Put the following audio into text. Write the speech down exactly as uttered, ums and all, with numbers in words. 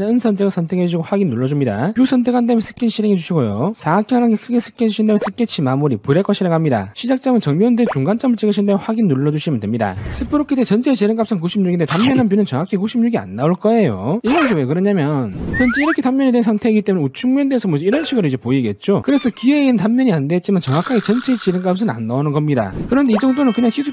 은 선택을 선택해주고 확인 눌러줍니다. 뷰 선택한 다음에 스케치 실행해주시고요. 사각형을 크게 스케치해주신 다음에 스케치 마무리 브레이커 실행합니다. 시작점은 정면대 중간점을 찍으신 다음에 확인 눌러주시면 됩니다. 스프로킷의 전체 실행값은 구십육인데 단면한 뷰는 정확히 구십육이 안 나올 거예요. 이건 왜 그러냐면 현재 이렇게 단면이 된 상태이기 때문에 우측면 대에서 뭐지 이런 식으로 이제 보이겠죠. 그래서 기어에는 단면이 안 됐지만 정확하게 전체 실행값은 안 나오는 겁니다. 그런데 이 정도는 그냥 시술